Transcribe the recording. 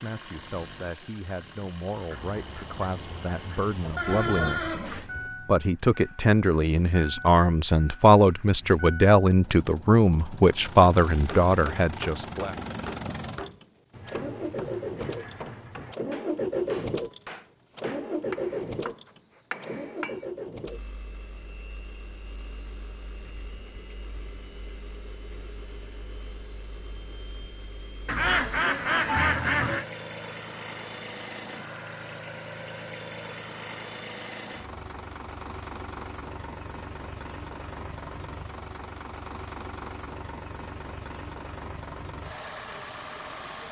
Matthew felt that he had no moral right to clasp that burden of loveliness, but he took it tenderly in his arms and followed Mr. Waddell into the room which father and daughter had just left.